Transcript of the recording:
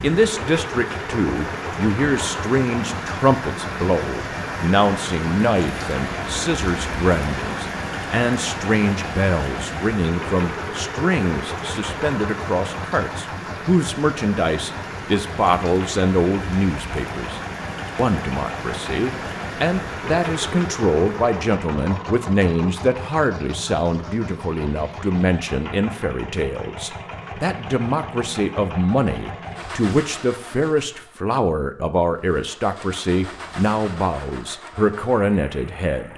In this district, too, you hear strange trumpets blow, announcing knife and scissors grindings, and strange bells ringing from strings suspended across carts, whose merchandise is bottles and old newspapers. One democracy, and that is controlled by gentlemen with names that hardly sound beautiful enough to mention in fairy tales. That democracy of money, to which the fairest flower of our aristocracy now bows her coroneted head.